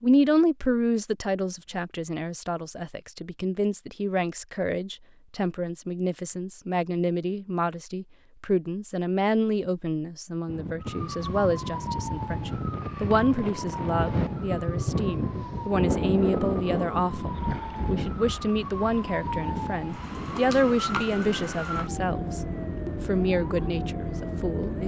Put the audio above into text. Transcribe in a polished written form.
We need only peruse the titles of chapters in Aristotle's Ethics to be convinced that he ranks courage, temperance, magnificence, magnanimity, modesty, prudence, and a manly openness among the virtues, as well as justice and friendship. The one produces love, the other esteem. The one is amiable, the other awful. We should wish to meet the one character in a friend, the other we should be ambitious of in ourselves. For mere good nature is a fool,